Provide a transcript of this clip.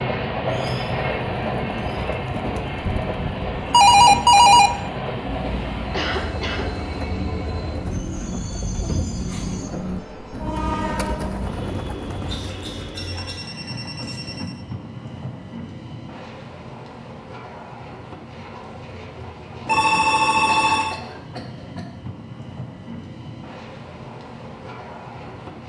(no speech)